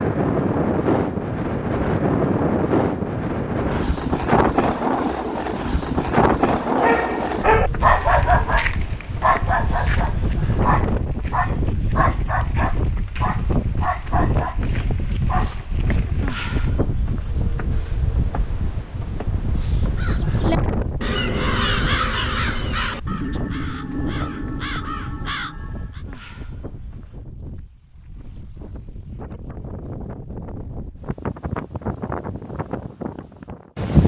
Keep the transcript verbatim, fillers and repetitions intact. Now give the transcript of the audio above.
(no speech)